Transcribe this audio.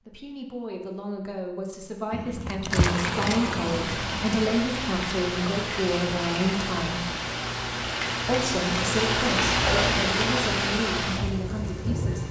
The puny boy of the long ago was to survive this campaign in flying cold and to lend his counsel in the great war of our own time. Also, a silk purse, containing 100 pieces,